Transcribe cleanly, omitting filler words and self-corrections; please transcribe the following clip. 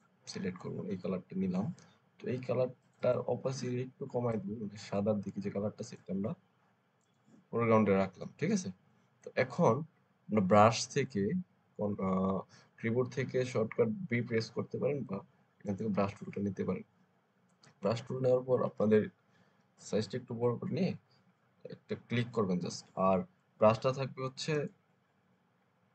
Select করব, এই কালারটা নিলাম। তো এই কালারটার অপাসিটি একটু কমাই দেব, মানে সাদার দিকে যে কালারটা সেটা আমরা ফোরগ্রাউন্ডে রাখলাম, ঠিক আছে। তো এখন আমরা ব্রাশ থেকে কিবোর্ড থেকে শর্টকাট বি প্রেস করতে পারেন বা এখান থেকে ব্রাশ টুলটা নিতে পারেন। ব্রাশ টুল নেওয়ার পর আপনাদের সাইজটা একটু বড় করে নিয়ে একটা ক্লিক করবেন জাস্ট, আর ব্রাশটা থাকবে হচ্ছে